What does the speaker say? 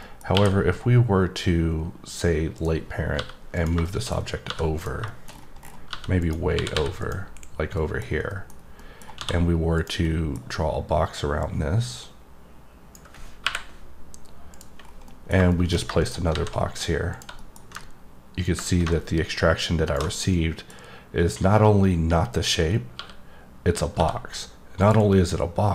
However, if we were to say late parent and move this object over, maybe way over, like over here, and we were to draw a box around this, and we just placed another box here, you can see that the extraction that I received is not only not the shape, it's a box. Not only is it a box,